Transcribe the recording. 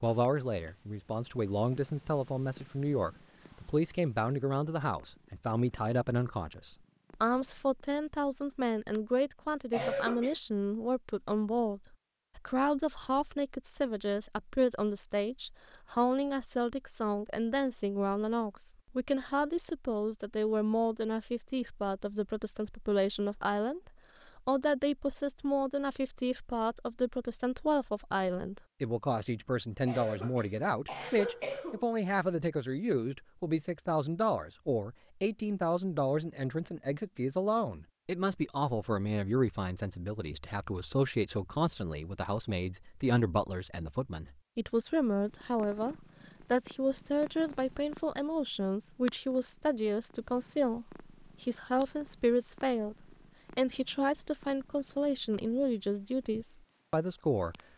12 hours later, in response to a long-distance telephone message from New York, the police came bounding around to the house and found me tied up and unconscious. Arms for 10,000 men and great quantities of ammunition were put on board. Crowds of half-naked savages appeared on the stage, howling a Celtic song and dancing round an ox. We can hardly suppose that they were more than a 50th part of the Protestant population of Ireland, or that they possessed more than a 50th part of the Protestant wealth of Ireland. It will cost each person $10 more to get out, which, if only half of the tickets are used, will be $6,000, or $18,000 in entrance and exit fees alone. It must be awful for a man of your refined sensibilities to have to associate so constantly with the housemaids, the under-butlers, and the footmen. It was rumored, however, that he was tortured by painful emotions which he was studious to conceal. His health and spirits failed, and he tried to find consolation in religious duties. By the score,